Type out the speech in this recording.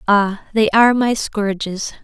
Ah, they are my scourges.